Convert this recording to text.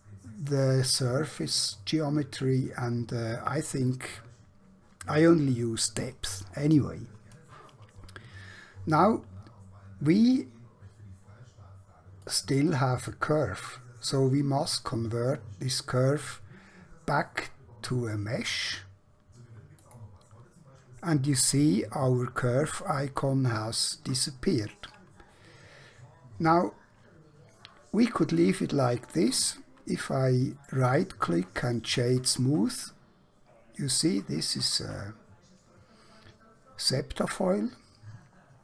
the surface geometry, and I think I only use depth anyway. Now we still have a curve, so we must convert this curve back to a mesh, and you see our curve icon has disappeared. Now we could leave it like this. If I right click and shade smooth, you see this is septafoil.